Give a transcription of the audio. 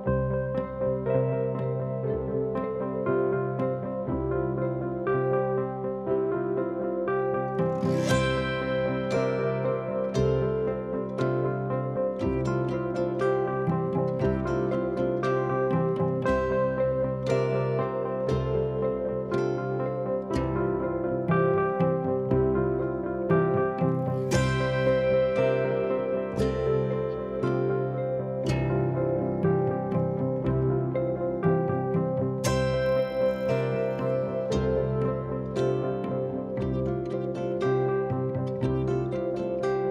(no speech)